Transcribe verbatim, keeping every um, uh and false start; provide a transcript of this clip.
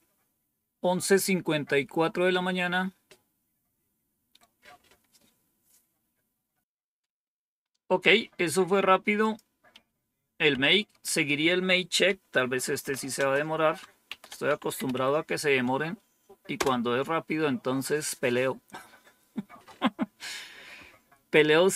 once cincuenta y cuatro de la mañana. Ok, eso fue rápido. El make, seguiría el make check. Tal vez este sí se va a demorar. Estoy acostumbrado a que se demoren. Y cuando es rápido, entonces peleo. Peleo